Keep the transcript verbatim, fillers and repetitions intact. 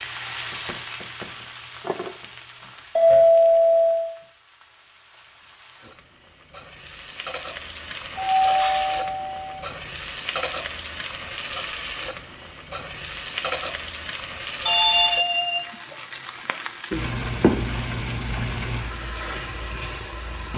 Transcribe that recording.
(no speech)